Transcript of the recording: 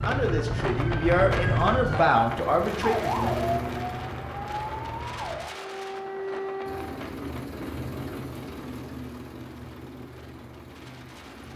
Under this treaty, we are in honor bound to arbitrate.